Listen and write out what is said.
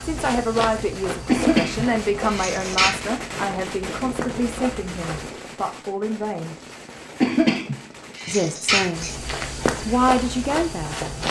Since I have arrived at years of discretion and become my own master, I have been constantly seeking him, but all in vain. Yes, same. Why did you go there then?